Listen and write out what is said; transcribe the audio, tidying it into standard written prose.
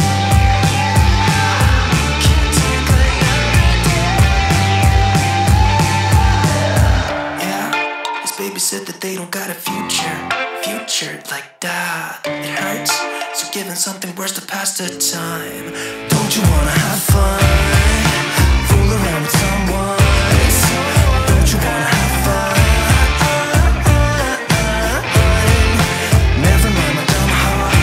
Said that they don't got a future like that. It hurts, so giving something worse to pass the time. Don't you wanna have fun? Fool around with someone. Don't you wanna have fun? Never mind my dumb heart.